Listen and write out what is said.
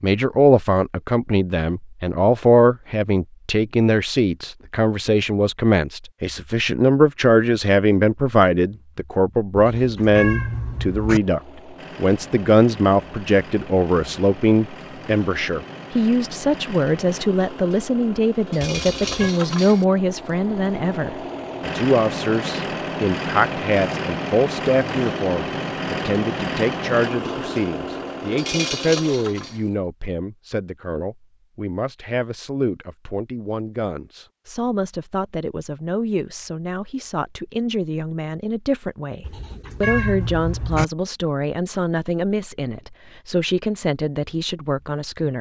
Major Oliphant accompanied them, and all four having taken their seats, the conversation was commenced. A sufficient number of charges having been provided, the corporal brought his men to the reduct, whence the gun's mouth projected over a sloping embrasure. He used such words as to let the listening David know that the king was no more his friend than ever. 2 officers in cocked hats and full staff uniform attended to take charge of the proceedings. "The 18th of February, you know, Pym," said the colonel. "We must have a salute of 21 guns." Saul must have thought that it was of no use, so now he sought to injure the young man in a different way. The widow heard John's plausible story and saw nothing amiss in it, so she consented that he should work on a schooner.